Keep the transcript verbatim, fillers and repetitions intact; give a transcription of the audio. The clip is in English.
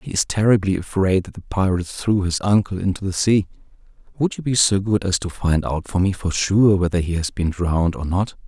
He is terribly afraid that the pirates threw his uncle into the sea. Would you be so good as to find out for me for sure whether he has been drowned or not?